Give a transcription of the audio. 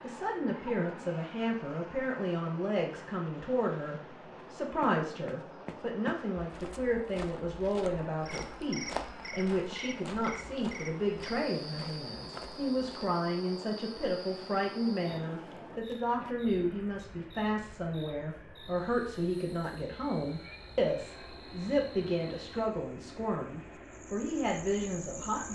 The sudden appearance of a hamper, apparently on legs, coming toward her, surprised her, but nothing like the queer thing that was rolling about her feet, and which she could not see for the big tray in her hands. He was crying in such a pitiful, frightened manner that the doctor knew he must be fast somewhere, or hurt so he could not get home. Zip began to struggle and squirm, for he had visions of hot